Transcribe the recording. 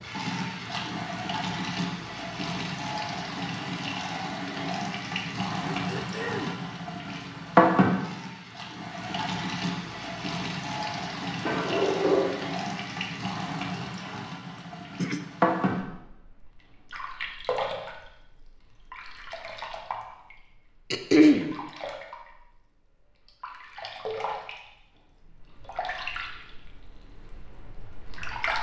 (no speech)